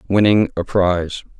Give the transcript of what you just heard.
winning a prize.